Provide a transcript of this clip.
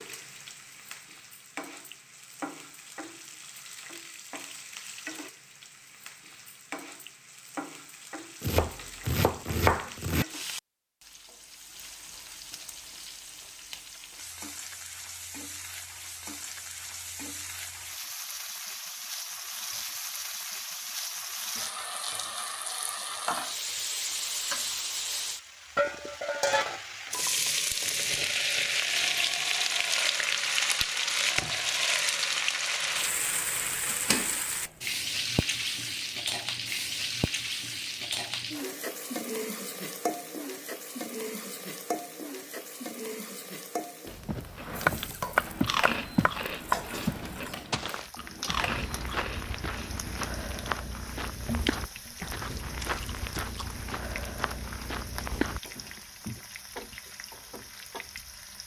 (no speech)